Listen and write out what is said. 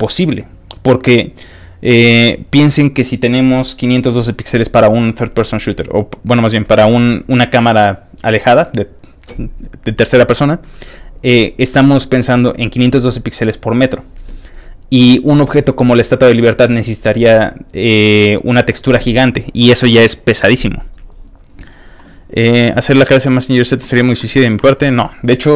posible, porque piensen que si tenemos 512 píxeles para un third person shooter, o bueno, más bien para una cámara alejada de tercera persona, estamos pensando en 512 píxeles por metro. Y un objeto como la Estatua de Libertad necesitaría una textura gigante, y eso ya es pesadísimo. Hacer la cabeza de Mazinger Z sería muy suicida de mi parte. No, de hecho